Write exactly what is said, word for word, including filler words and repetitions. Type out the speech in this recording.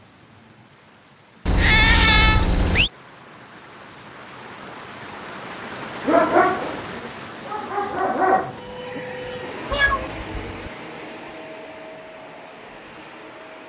(no speech)